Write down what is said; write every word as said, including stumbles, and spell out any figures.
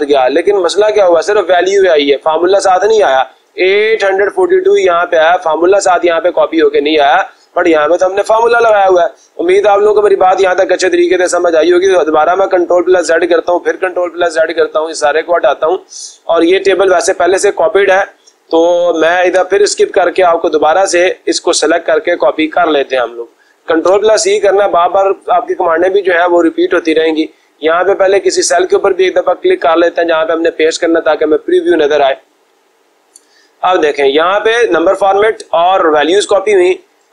गया, लेकिन मसला क्या हुआ, सिर्फ वैल्यू आई है, फार्मूला साथ नहीं आया। एट हंड्रेड फोर्टी टू यहाँ पे आया, फार्मूला साथ यहाँ पे कॉपी होके नहीं आया, बट यहाँ पे तो हमने फार्मूला लगाया हुआ है। उम्मीद आप लोगों को मेरी बात यहाँ तक अच्छे तरीके से समझ आई होगी। तो दोबारा मैं कंट्रोल प्लस जेड करता हूँ, फिर कंट्रोल प्लस जेड करता हूँ, इस सारे को हटाता हूँ, और ये टेबल वैसे पहले से कॉपीड है, तो मैं इधर फिर स्किप करके आपको दोबारा से इसको सेलेक्ट करके कॉपी कर लेते हैं हम लोग। कंट्रोल प्लस ई करना, बार बार आपकी कमांडें भी जो है वो रिपीट होती रहेंगी। यहाँ पे पहले किसी सेल के ऊपर भी एक दफा क्लिक कर लेते हैं जहाँ पे हमने पेस्ट करना, ताकि हमें प्रीव्यू नजर आए। अब देखें यहाँ पे नंबर फॉर्मेट और वैल्यूज कॉपी हुई,